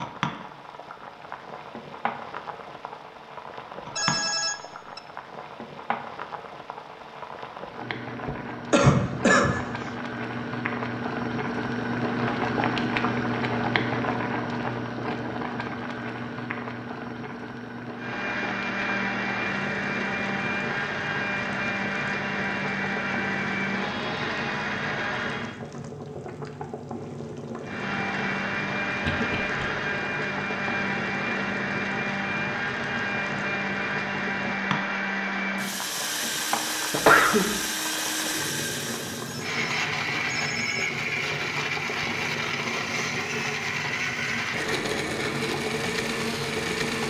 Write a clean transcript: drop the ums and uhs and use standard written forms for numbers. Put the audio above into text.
(no speech)